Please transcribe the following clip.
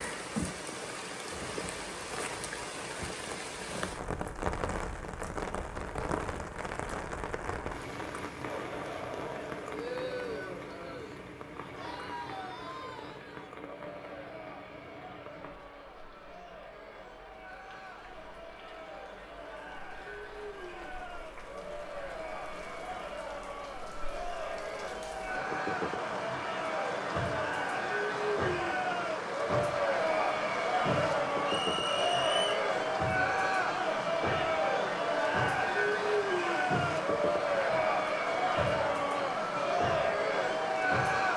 (no speech)